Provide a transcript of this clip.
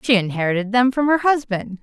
She inherited them from her husband.